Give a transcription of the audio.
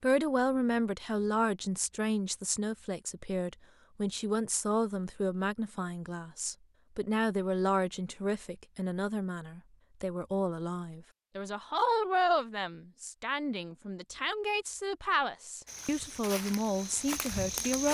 Gerda well remembered how large and strange the snowflakes appeared when she once saw them through a magnifying glass. But now they were large and terrific in another manner. They were all alive. There was a whole row of them, standing from the town gates to the palace. Beautiful of them all seemed to her to be a